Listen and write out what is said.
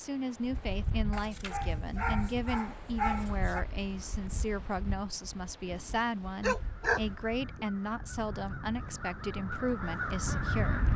soon as new faith in life is given, and given even where a sincere prognosis must be a sad one, a great and not seldom unexpected improvement is secured.